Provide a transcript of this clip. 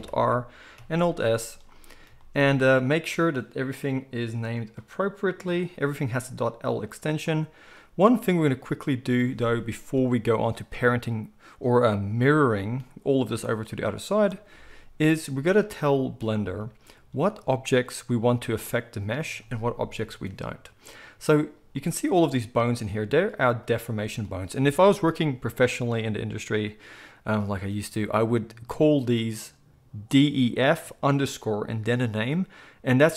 R and Alt S, and make sure that everything is named appropriately. Everything has a .l extension. One thing we're going to quickly do though before we go on to parenting or mirroring all of this over to the other side is we're going to tell Blender what objects we want to affect the mesh and what objects we don't. So you can see all of these bones in here. They're our deformation bones. And if I was working professionally in the industry like I used to, I would call these DEF_ and then a name. And that's